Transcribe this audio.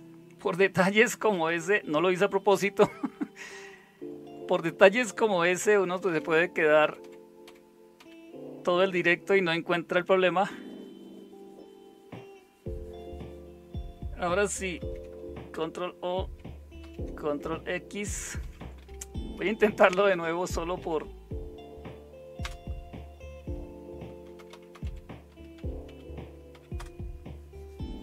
Por detalles como ese, no lo hice a propósito, por detalles como ese uno se puede quedar todo el directo y no encuentra el problema. Ahora sí, control O, control X. Voy a intentarlo de nuevo solo por...